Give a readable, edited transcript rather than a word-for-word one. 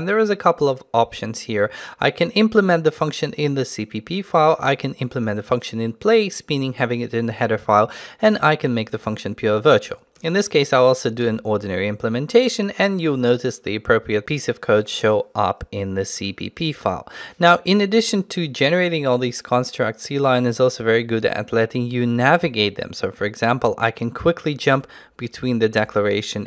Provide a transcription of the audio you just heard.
And there is a couple of options here. I can implement the function in the CPP file. I can implement the function in place, meaning having it in the header file, and I can make the function pure virtual. In this case, I'll also do an ordinary implementation, and you'll notice the appropriate piece of code show up in the CPP file. Now, in addition to generating all these constructs, CLion is also very good at letting you navigate them. So for example, I can quickly jump between the declaration